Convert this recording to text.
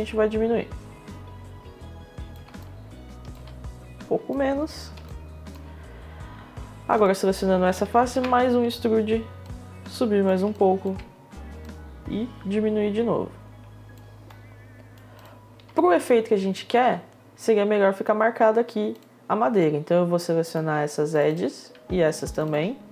a gente vai diminuir. Um pouco menos. Agora selecionando essa face, mais um extrude, subir mais um pouco e diminuir de novo. Para o efeito que a gente quer, seria melhor ficar marcado aqui a madeira. Então eu vou selecionar essas edges e essas também